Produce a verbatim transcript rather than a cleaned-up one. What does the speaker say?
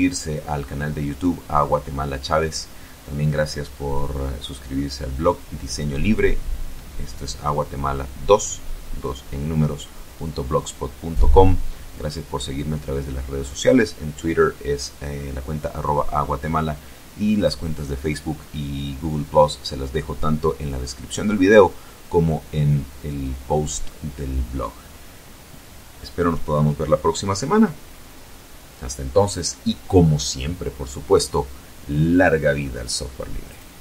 suscribirse al canal de YouTube a Guatemala Chávez. También gracias por suscribirse al blog Diseño Libre. Esto es a Guatemala dos, dos en números, punto blogspot punto com. Gracias por seguirme a través de las redes sociales. En Twitter es eh, la cuenta arroba a Guatemala, y las cuentas de Facebook y Google Plus se las dejo tanto en la descripción del video como en el post del blog. Espero nos podamos ver la próxima semana. Hasta entonces, y como siempre, por supuesto, larga vida al software libre.